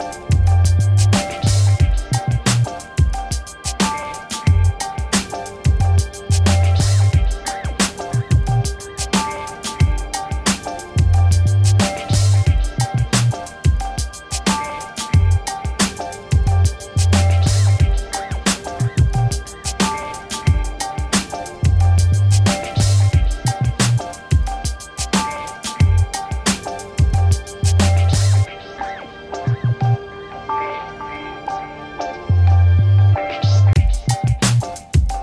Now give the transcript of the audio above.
(no speech)